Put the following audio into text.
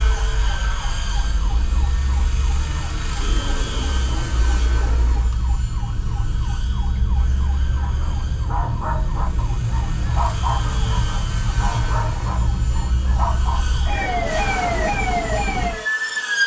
(no speech)